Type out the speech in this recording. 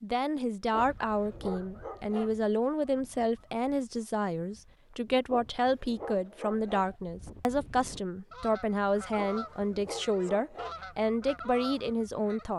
Then his dark hour came, and he was alone with himself and his desires to get what help he could from the darkness. As of custom, Torpenhow's hand on Dick's shoulder, and Dick buried in his own thoughts.